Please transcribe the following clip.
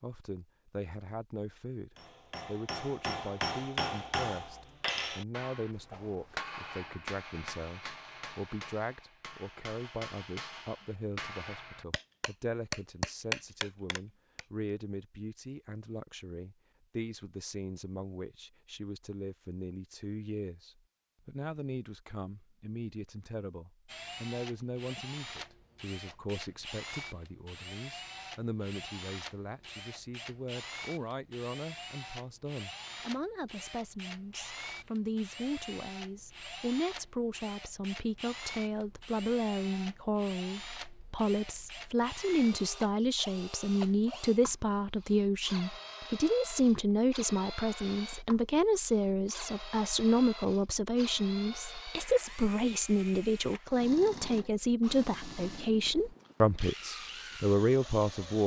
Often they had had no food. They were tortured by fever and thirst, and now they must walk if they could drag themselves, or be dragged or carried by others up the hill to the hospital. A delicate and sensitive woman, reared amid beauty and luxury, these were the scenes among which she was to live for nearly 2 years. But now the need was come, immediate and terrible, and there was no one to meet it. He was of course expected by the orderlies, and the moment he raised the latch he received the word, "All right, Your Honour," and passed on. Among other specimens from these waterways, we next brought up some peacock-tailed Flabellarian coral, polyps flattened into stylish shapes and unique to this part of the ocean. He didn't seem to notice my presence and began a series of astronomical observations. Is this brazen individual claiming he'll take us even to that location? Trumpets. They were a real part of war.